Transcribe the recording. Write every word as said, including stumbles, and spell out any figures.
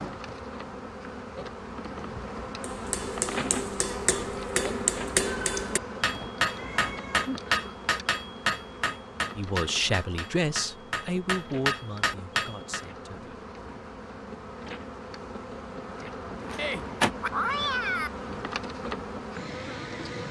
He was shabbily dressed, a reward money God sent to him.